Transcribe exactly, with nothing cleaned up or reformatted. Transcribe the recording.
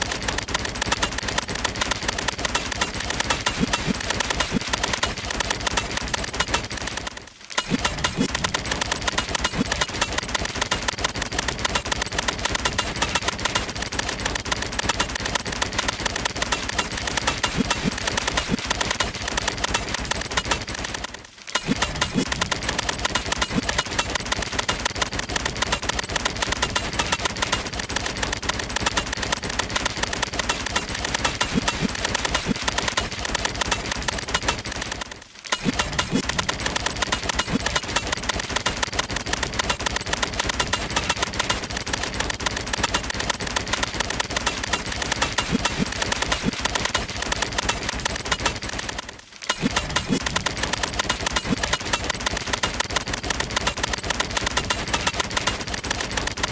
(no speech)